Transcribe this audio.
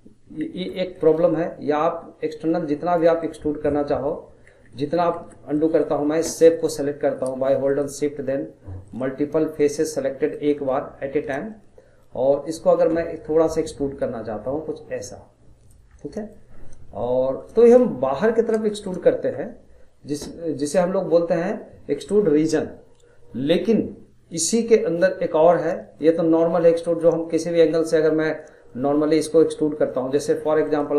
ये एक प्रॉब्लम है। या आप एक्सटर्नल जितना भी आप एक्सट्रूड करना चाहो, जितना आप अंडू करता हूं मैं, शेप को सेलेक्ट करता हूं bye hold on shift then multiple faces selected एक बार एट ए टाइम, और इसको अगर मैं थोड़ा सा एक्सट्रूड करना चाहता हूं कुछ ऐसा, ठीक है। और तो ये हम बाहर की तरफ एक्सट्रूड करते हैं जिसे हम लोग बोलते हैं एक्सट्रूड रीजन। लेकिन इसी के अंदर एक और है, ये तो नॉर्मल एक्सट्रूड जो हम किसी भी एंगल से अगर मैं नॉर्मली इसको एक्सट्रूड करता हूं, जैसे फॉर एग्जांपल